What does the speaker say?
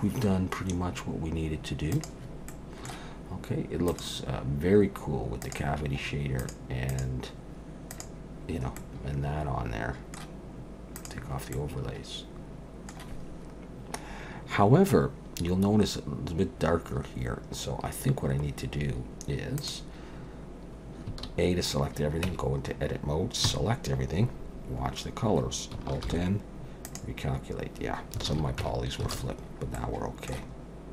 we've done pretty much what we needed to do. Okay, it looks very cool with the cavity shader and, you know, and that on there. Take off the overlays. However, you'll notice it's a bit darker here, so I think what I need to do is to select everything, go into edit mode, select everything, watch the colors, Alt N, recalculate. Yeah, some of my polys were flipped, but now we're okay.